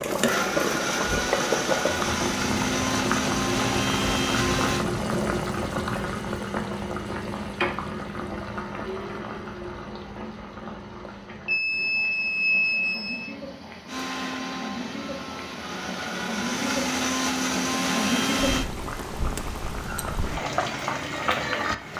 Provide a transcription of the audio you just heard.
(no speech)